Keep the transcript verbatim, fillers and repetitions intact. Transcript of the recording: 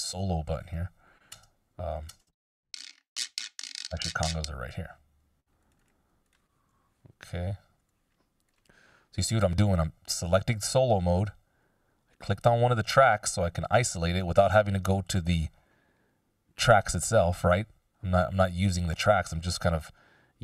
solo button here. Um, actually, congos are right here. Okay. So you see what I'm doing? I'm selecting solo mode. I clicked on one of the tracks so I can isolate it without having to go to the tracks itself, right? I'm not, I'm not using the tracks. I'm just kind of